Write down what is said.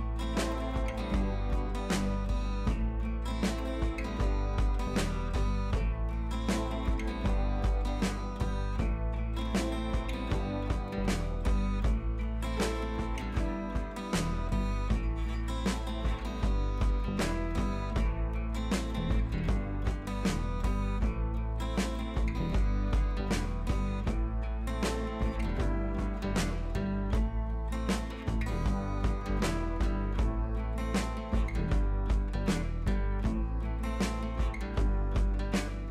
(no speech)